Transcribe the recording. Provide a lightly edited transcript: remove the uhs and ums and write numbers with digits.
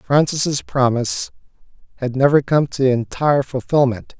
Francis's promise had never come to entire fulfillment.